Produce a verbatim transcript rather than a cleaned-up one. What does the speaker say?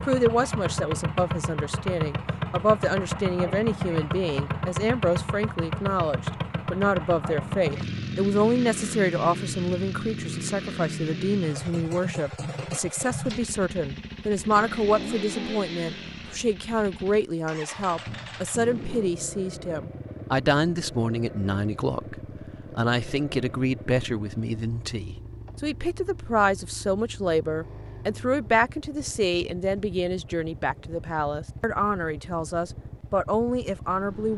prove there was much that was above his understanding, above the understanding of any human being, as Ambrose frankly acknowledged, but not above their faith. It was only necessary to offer some living creatures in sacrifice to the demons whom he worshipped, and success would be certain. Then as Monica wept for disappointment, for she had counted greatly on his help, a sudden pity seized him. I dined this morning at nine o'clock, and I think it agreed better with me than tea. So he picked up the prize of so much labor, and threw it back into the sea, and then began his journey back to the palace. Honor, he tells us, but only if honorably